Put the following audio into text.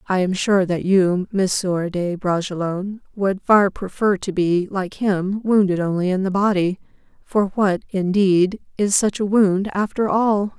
I am sure that you, Monsieur de Bragelonne, would far prefer to be, like him, wounded only in the body. For what, indeed, is such a wound after all?